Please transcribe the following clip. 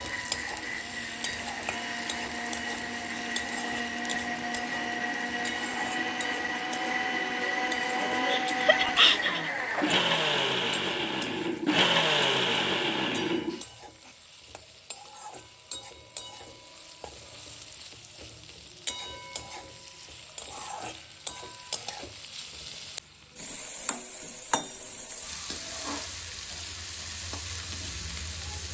(no speech)